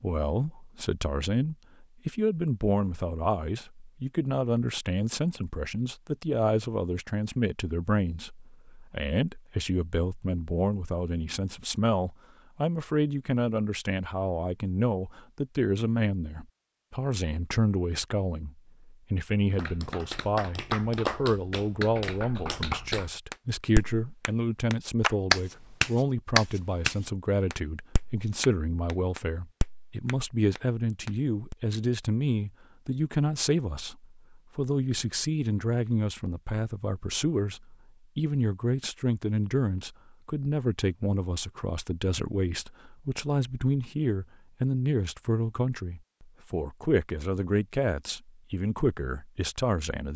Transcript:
"Well," said Tarzan, "if you had been born without eyes you could not understand the sense impressions that the eyes of others transmit to their brains, and as you have both been born without any sense of smell I am afraid you cannot understand how I can know that there is a man there." Tarzan turned away scowling, and if any had been close by they might have heard a low growl rumble from his chest. Miss Kircher and Lieutenant Smith Oldwick were only prompted by a sense of gratitude in considering my welfare. "It must be as evident to you as it is to me that you cannot save us, for though you succeed in dragging us from the path of our pursuers, even your great strength and endurance could never take one of us across the desert waste which lies between here and the nearest fertile country. For quick as are the great cats, even quicker is Tarzan of